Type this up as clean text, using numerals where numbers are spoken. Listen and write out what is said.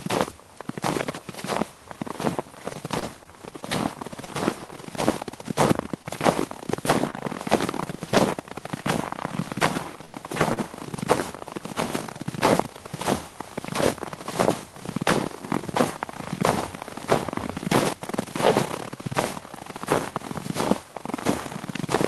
(no speech)